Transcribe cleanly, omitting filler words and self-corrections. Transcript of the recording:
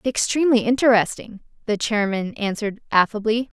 "Extremely interesting," the chairman answered affably.